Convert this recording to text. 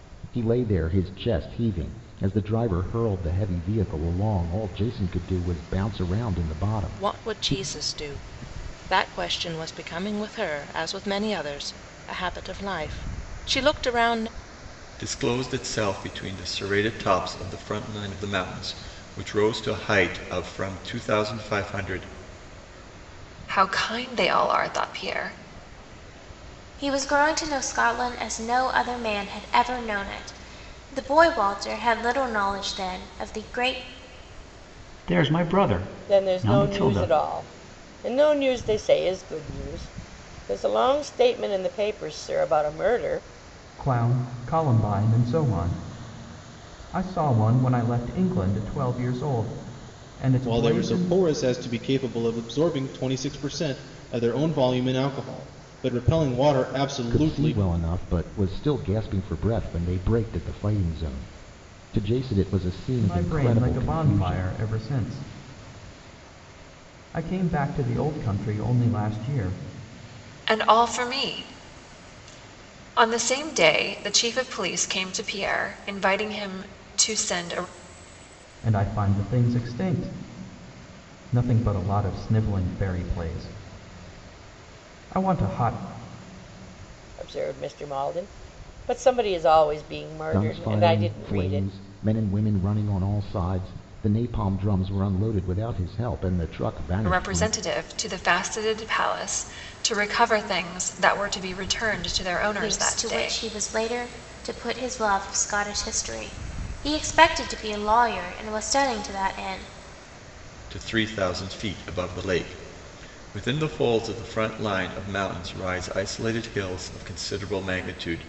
He lay there, his chest heaving. As the driver hurled the heavy vehicle along, all Jason could do was bounce around in the bottom. What would Jesus do? That question was becoming with her, as with many others, a habit of life. She looked around. Disclosed itself between the serrated tops of the front line of the mountains, which rose to a height of from 2,500. How kind they all are, thought Pierre. He was growing to know Scotland as no other man had ever known it. The boy Walter had little knowledge then of the great... There's my brother. Then there's no news at all. And no news, they say, is good news. There's a long statement in the papers, sir, about a murder. Clown, Columbine, and so on. I saw one when I left England at 12 years old. And it's while they were so porous as to be capable of absorbing 26% of their own volume in alcohol, but repelling water absolutely. Could see well enough, but was still gasping for breath when they braked at the fighting zone. To Jason, it was a scene of incredible confusion. My brain like a bonfire ever since. I came back to the old country only last year. And all for me. On the same day, the chief of police came to Pierre, inviting him to send a... And I find the thing's extinct. Nothing but a lot of sniveling fairy plays. I want a hot... observed Mr. Malden. But somebody is always being murdered, and I didn't read it. Men and women running on all sides. The napalm drums were unloaded without his help, and the truck vanished. A representative to the faceted palace to recover things that were to be returned to their owners that day. To which he was later to put his love of Scottish history. He expected to be a lawyer and was studying to that end. To 3,000 feet above the lake. Within the folds of the front line of mountains rise isolated hills of considerable magnitude.